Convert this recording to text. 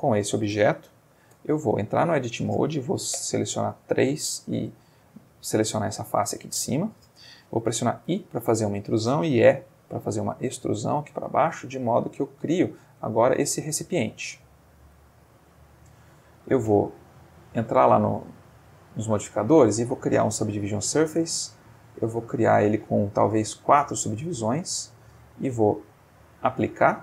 com esse objeto, eu vou entrar no Edit Mode, vou selecionar 3 e selecionar essa face aqui de cima. Vou pressionar I para fazer uma intrusão e E para fazer uma extrusão aqui para baixo, de modo que eu crio agora esse recipiente. Eu vou entrar lá nos modificadores e vou criar um Subdivision Surface. Eu vou criar ele com talvez 4 subdivisões e vou aplicar.